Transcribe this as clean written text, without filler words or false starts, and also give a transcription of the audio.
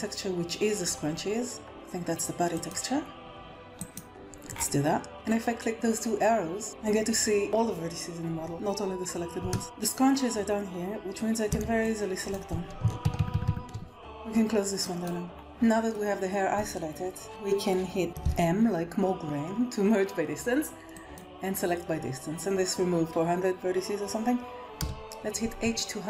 texture, which is the scrunchies. I think that's the body texture. Let's do that. And if I click those two arrows, I get to see all the vertices in the model, not only the selected ones. The scrunchies are down here, which means I can very easily select them. We can close this one down now. Now that we have the hair isolated, we can hit M like Mograine to merge by distance and select by distance. And this removes 400 vertices or something. Let's hit H to